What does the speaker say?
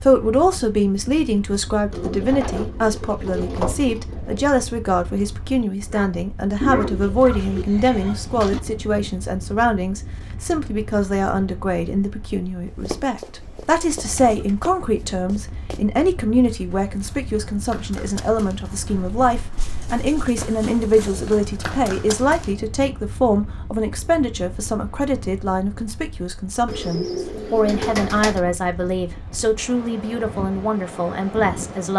though it would also be misleading to ascribe to the divinity, as popularly conceived, a jealous regard for his pecuniary standing and a habit of avoiding and condemning squalid situations and surroundings simply because they are under grade in the pecuniary respect. That is to say, in concrete terms, in any community where conspicuous consumption is an element of the scheme of life, an increase in an individual's ability to pay is likely to take the form of an expenditure for some accredited line of conspicuous consumption. Or in heaven either, as I believe, so truly beautiful and wonderful and blessed as love.